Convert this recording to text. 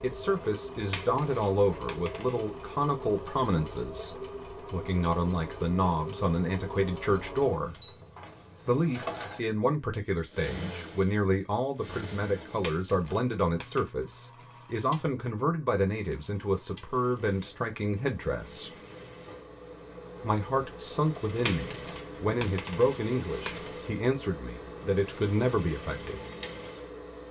Its surface is dotted all over with little conical prominences, looking not unlike the knobs on an antiquated church door. The leaf, in one particular stage, when nearly all the prismatic colours are blended on its surface, is often converted by the natives into a superb and striking headdress. My heart sunk within me when, in his broken English, he answered me that it could never be effective.